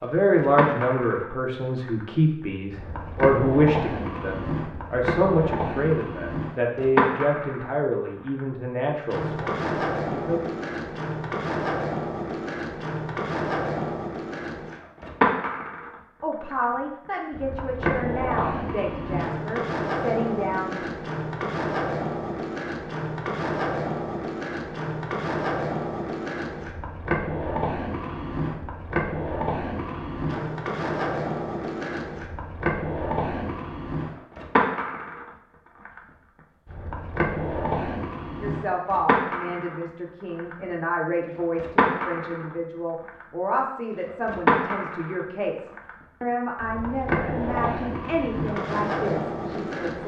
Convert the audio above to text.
A very large number of persons who keep bees, or who wish to keep them, are so much afraid of them that they object entirely even to natural sources. Oh, Polly, let me get you a chair now, begged Jasper, sitting down. Yourself off, commanded Mr. King in an irate voice to the French individual, or I'll see that someone attends to your case. Ma'am, I never imagined anything like this, she said.